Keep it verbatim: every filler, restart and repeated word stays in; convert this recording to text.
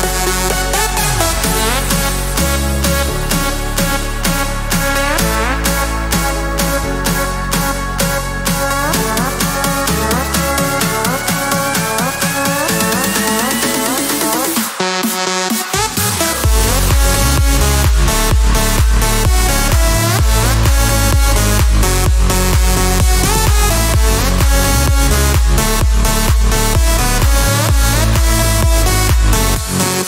(no speech)